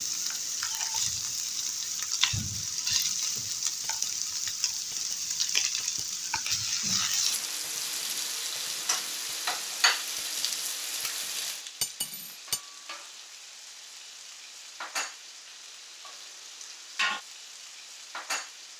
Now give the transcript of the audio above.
(no speech)